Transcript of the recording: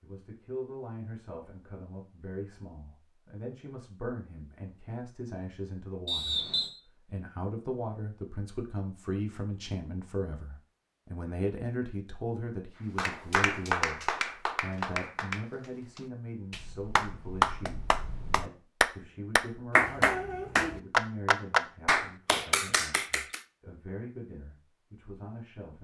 was to kill the lion herself and cut him up very small. And then she must burn him and cast his ashes into the water. And out of the water the prince would come free from enchantment forever. And when they had entered, he told her that he was a great lord, and that never had he seen a maiden so beautiful as she. That if she would give him her heart, he would be married and be happy forever. A very good dinner, which was on a shelf